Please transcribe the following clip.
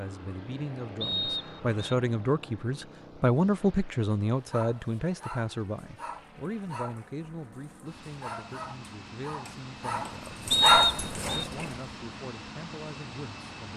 As by the beating of drums, by the shouting of doorkeepers, by wonderful pictures on the outside to entice the passer-by, or even by an occasional brief lifting of the curtains which veil the scene from the crowd. Just long enough to afford a tantalizing glimpse of the